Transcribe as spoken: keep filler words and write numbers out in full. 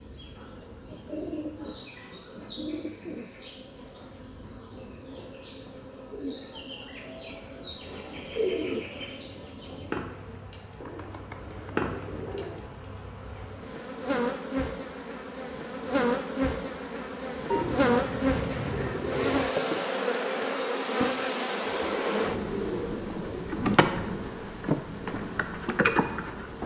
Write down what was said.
(no speech)